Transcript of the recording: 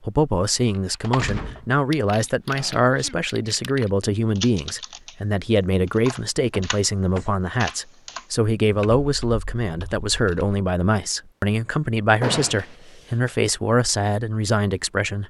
Opopo, seeing this commotion, now realized that mice are especially disagreeable to human beings, and that he had made a grave mistake in placing them upon the hats. So he gave a low whistle of command that was heard only by the mice, accompanied by her sister, and her face wore a sad and resigned expression.